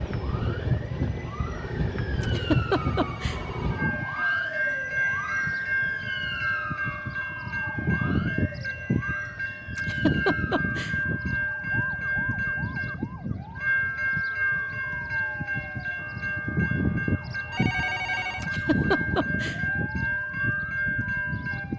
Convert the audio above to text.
(no speech)